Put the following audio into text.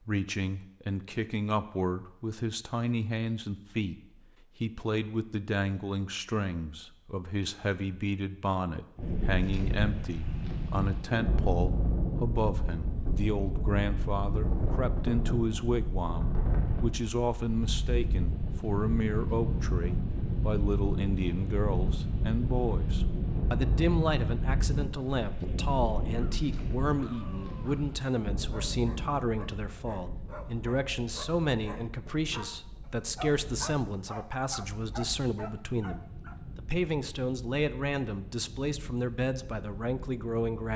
Reaching and kicking upward with his tiny hands and feet, he played with the dangling strings of his heavy beaded bonnet hanging empty on a tent pole above him. The old grandfather crept into his wigwam, which is often mistaken for a mere oak tree by little Indian girls and boys. By the dim light of an accidental lamp, tall, antique, worm-eaten wooden tenements were seen tottering to their fall, in directions so many and capricious that scarce the semblance of a passage was discernible between them. The paving stones lay at random, displaced from their beds by the rankly growing grass.